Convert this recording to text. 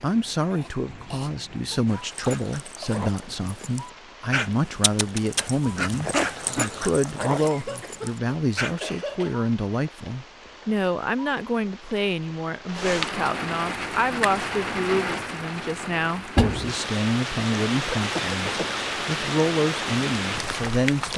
"I'm sorry to have caused you so much trouble," said Dot softly. "I'd much rather be at home again. I could, although your valleys are so queer and delightful." "No, I'm not going to play anymore," observed Kalganov. "I've lost 50 rubles to them just now." Horses standing upon wooden platforms with rollers underneath, so that instead